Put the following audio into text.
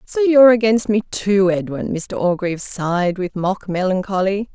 So you're against me too, Edwin, Mr. Orgreave sighed with mock melancholy.